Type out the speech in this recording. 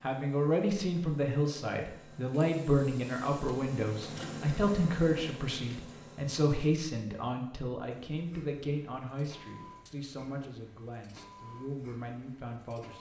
Having already seen from the hillside the light burning in our upper windows, I felt encouraged to proceed, and so hastened on till I came to the gate on High Street. I scarcely so much as glanced at the room where my new found father